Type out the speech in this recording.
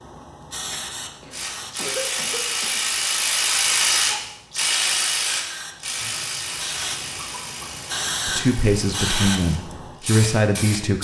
2 paces between them. He recited these 2